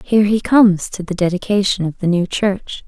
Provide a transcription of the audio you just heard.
Here he comes to the dedication of the new church.